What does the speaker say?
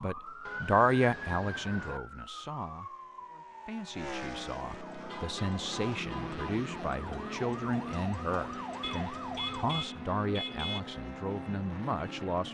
But Darya Alexandrovna saw, fancied she saw, the sensation produced by her children and her, and cost Darya Alexandrovna much lost